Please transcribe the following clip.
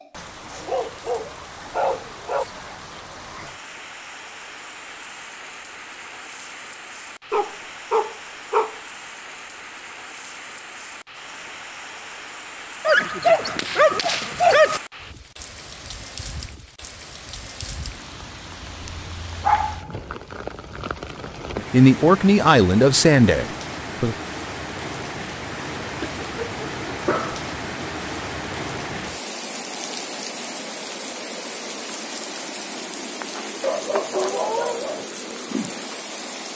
in the Orkney island of Sanday.